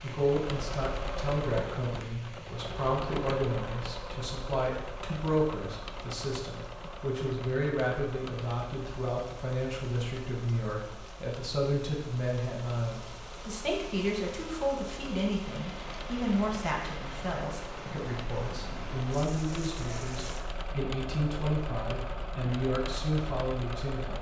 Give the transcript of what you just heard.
The Gold and Scott Telegraph Company was promptly organized to supply to brokers the system, which was very rapidly adopted throughout the financial district of New York at the southern tip of Manhattan Island. The snake feeders are too full to feed anything, even more sap to themselves. It reports in London newspapers in 1825, and New York soon followed the example.